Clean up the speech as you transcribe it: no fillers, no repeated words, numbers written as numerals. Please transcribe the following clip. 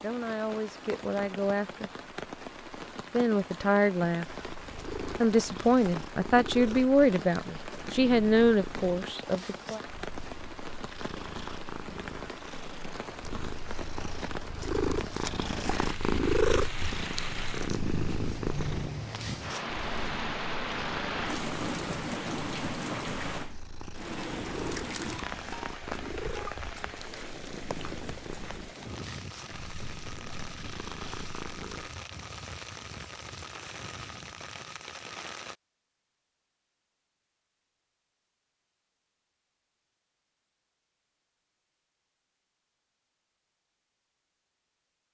Don't I always get what I go after? Then, with a tired laugh, I'm disappointed. I thought you'd be worried about me. She had known, of course, of the class.